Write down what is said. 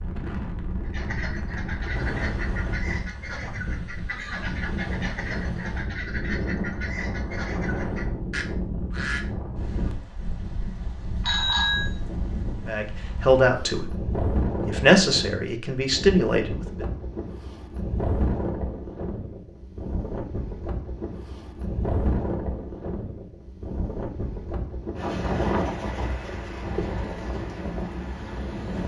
Bag held out to it. If necessary, it can be stimulated with a bit.